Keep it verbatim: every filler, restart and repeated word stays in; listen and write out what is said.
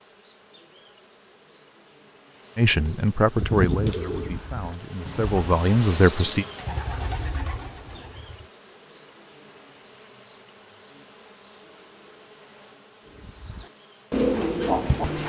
and preparatory labor would be found in the several volumes of their prestige.